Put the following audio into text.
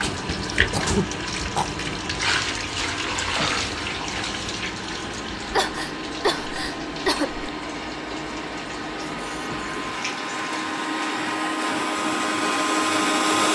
(no speech)